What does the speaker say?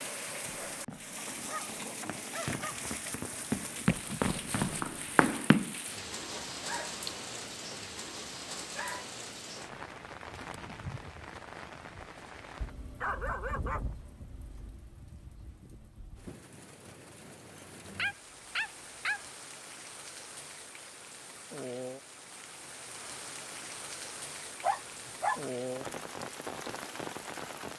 (no speech)